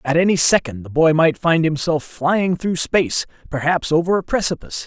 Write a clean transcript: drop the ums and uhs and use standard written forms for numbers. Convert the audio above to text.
At any second, the boy might find himself flying through space, perhaps over a precipice.